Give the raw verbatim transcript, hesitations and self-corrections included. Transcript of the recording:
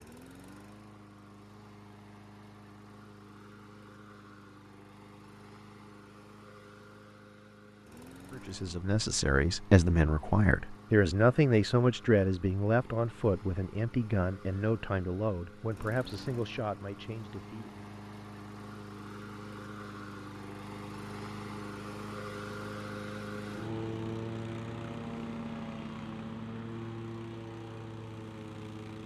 Purchases of necessaries as the men required. There is nothing they so much dread as being left on foot with an empty gun and no time to load, when perhaps a single shot might change defeat.